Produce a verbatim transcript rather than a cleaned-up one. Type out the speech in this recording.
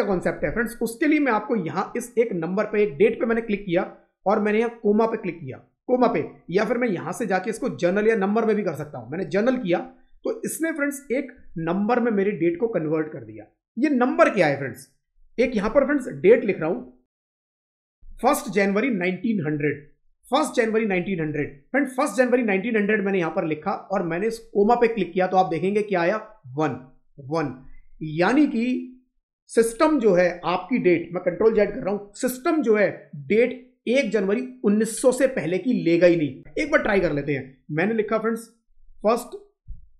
Concept है friends, उसके लिए मैं आपको यहां इस एक नंबर पे, एक डेट पे मैंने क्लिक किया और मैंने यहां कोमा पे क्लिक किया, कोमा पे, या फिर मैं यहां से जाके इसको जर्नल या नंबर में भी कर सकता हूं। मैंने जर्नल किया तो इसने फ्रेंड्स एक नंबर में मेरी डेट को कन्वर्ट कर दिया। ये नंबर क्या है फ्रेंड्स, एक यहां पर फ्रेंड्स डेट लिख रहा हूं फर्स्ट जनवरी नाइनटीन हंड्रेड, फर्स्ट जनवरी नाइनटीन हंड्रेड। फ्रेंड फर्स्ट जनवरी नाइनटीन हंड्रेड मैंने यहां पर लिखा और मैंने इस कोमा पे क्लिक किया तो आप देखेंगे क्या आया, वन वन। यानी कि सिस्टम जो है आपकी डेट, मैं कंट्रोल जेड कर रहा हूं, सिस्टम जो है डेट एक जनवरी उन्नीस सौ से पहले की लेगा ही नहीं। एक बार ट्राई कर लेते हैं। मैंने लिखा फ्रेंड्स फर्स्ट